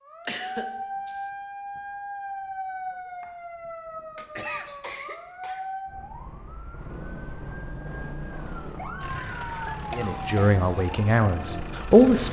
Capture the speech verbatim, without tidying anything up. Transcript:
In it during our waking hours. All the